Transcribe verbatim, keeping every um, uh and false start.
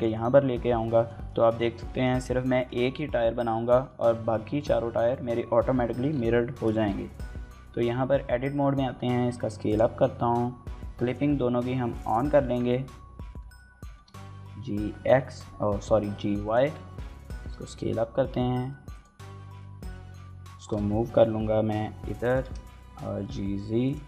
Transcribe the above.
के यहाँ पर लेके आऊँगा तो आप देख सकते हैं सिर्फ मैं एक ही टायर बनाऊँगा और बाकी चारों टायर मेरे ऑटोमेटिकली मिरर्ड हो जाएंगे। तो यहाँ पर एडिट मोड में आते हैं, इसका स्केल अप करता हूँ, क्लिपिंग दोनों की हम ऑन कर लेंगे, जी एक्स और सॉरी जी वाई, इसको स्केल अप करते हैं, इसको मूव कर लूँगा मैं इधर और जी जी